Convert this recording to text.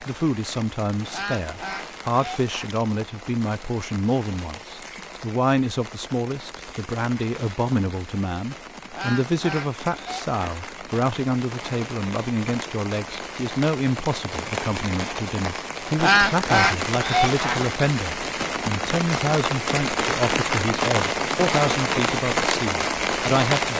The food is sometimes spare. Hard fish and omelette have been my portion more than once. The wine is of the smallest, the brandy abominable to man, and the visit of a fat sow, grouting under the table and rubbing against your legs, is no impossible accompaniment to dinner. He was placarded like a political offender, and 10,000 francs were offered for his head, 4,000 feet above the sea, but I had to